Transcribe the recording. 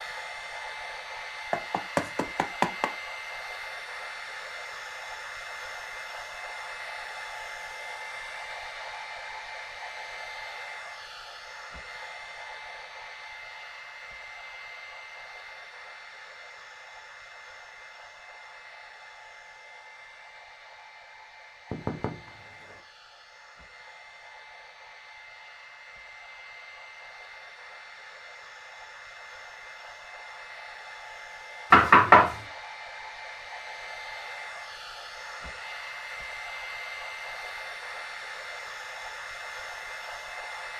(no speech)